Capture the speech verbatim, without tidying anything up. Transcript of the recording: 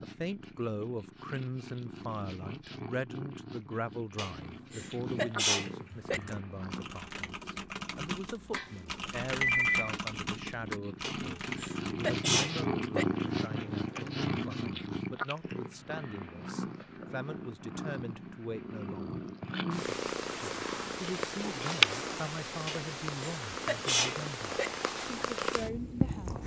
A faint glow of crimson firelight reddened the gravel drive before the windows of Mister Dunbar's apartments, and there was a footman airing himself under the shadow of the porch, with a glimmer of light shining out from the blind. But notwithstanding this, Clement was determined to wait no longer. He would see now how my father had been wrong by Mister Dunbar. She was thrown in the house